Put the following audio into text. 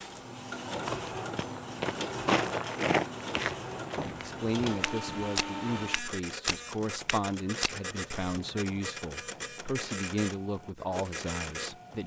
explaining that this was the English priest whose correspondence had been found so useful. Percy began to look with all his eyes.